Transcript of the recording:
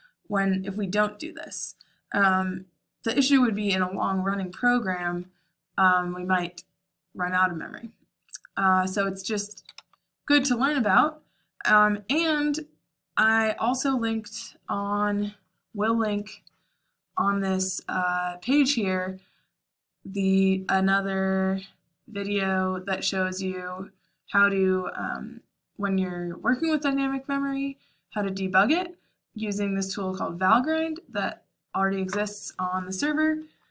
if we don't do this. The issue would be in a long-running program, we might run out of memory. So it's just good to learn about. And I also will link on this page here another video that shows you how to, when you're working with dynamic memory, how to debug it using this tool called Valgrind that already exists on the server.